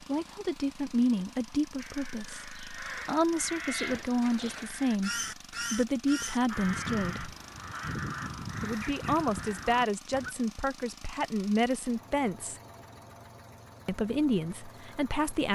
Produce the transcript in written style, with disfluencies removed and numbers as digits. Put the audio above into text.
life held a different meaning, a deeper purpose. On the surface it would go on just the same, but the deeps had been stirred. It would be almost as bad as Judson Parker's patent medicine fence. Of Indians, and past the